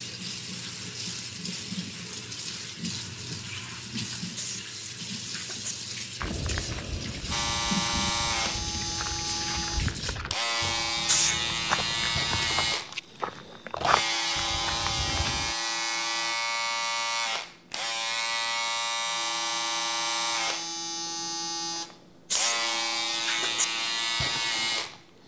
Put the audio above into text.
(no speech)